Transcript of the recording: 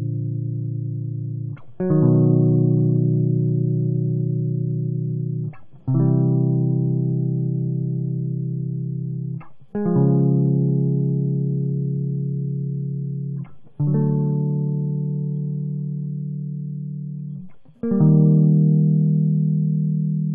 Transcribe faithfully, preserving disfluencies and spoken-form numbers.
(no speech)